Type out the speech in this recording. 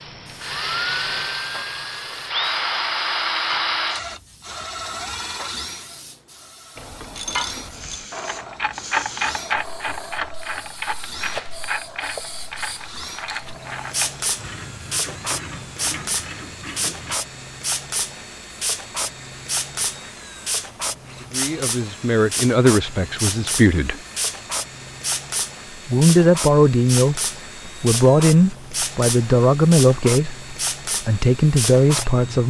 Of his merit in other respects was disputed. Wounded at Borodino, were brought in by the Daragomilovgate and taken to various parts of